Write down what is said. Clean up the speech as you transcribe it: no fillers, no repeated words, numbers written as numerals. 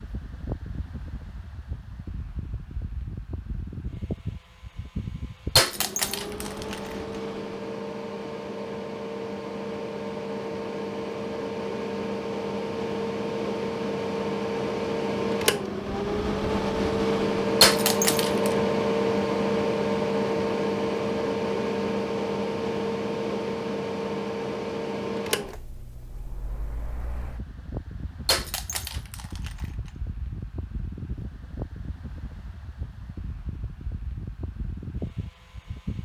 (no speech)